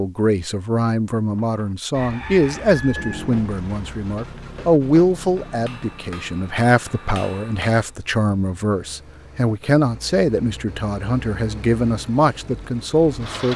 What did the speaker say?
grace of rhyme from a modern song is, as Mr. Swinburne once remarked, a willful abdication of half the power and half the charm of verse, and we cannot say that Mr. Todhunter has given us much that consoles us for